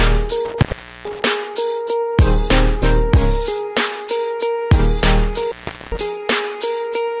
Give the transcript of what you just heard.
(no speech)